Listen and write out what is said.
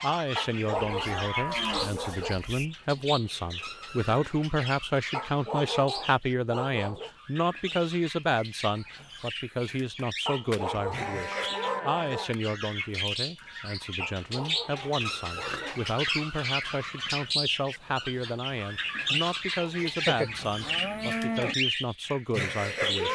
"I, Señor Don Quixote," answered the gentleman, "have one son, without whom perhaps I should count myself happier than I am, not because he is a bad son, but because he is not so good as I would wish." "I, Señor Don Quixote," answered the gentleman, "have one son, without whom perhaps I should count myself happier than I am, not because he is a bad son, but because he is not so good as I could wish."